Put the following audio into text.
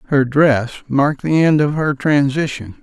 Her dress marked the end of her transition.